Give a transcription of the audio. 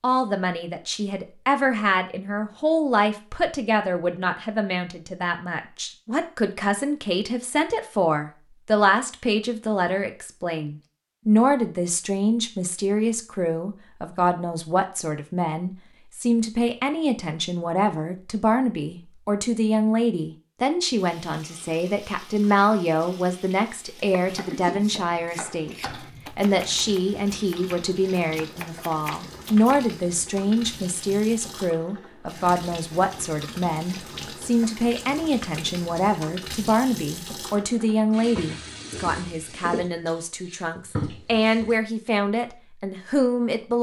All the money that she had ever had in her whole life put together would not have amounted to that much. What could Cousin Kate have sent it for? The last page of the letter explained. Nor did this strange, mysterious crew, of God knows what sort of men, seem to pay any attention whatever to Barnaby or to the young lady. Then she went on to say that Captain Malyoe was the next heir to the Devonshire estate, and that she and he were to be married in the fall. Nor did this strange, mysterious crew, of God knows what sort of men, seem to pay any attention whatever to Barnaby or to the young lady. Got in his cabin in those 2 trunks, and where he found it, and whom it belonged